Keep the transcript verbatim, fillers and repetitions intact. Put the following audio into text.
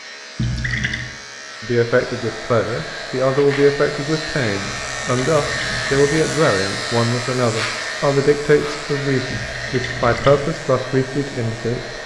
Be affected with pleasure, the other will be affected with pain, and thus they will be at variance one with another, are the dictates of reason, which by purpose thus briefly to indicate,